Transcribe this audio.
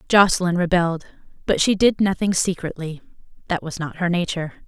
Jocelyn rebelled, but she did nothing secretly. That was not her nature.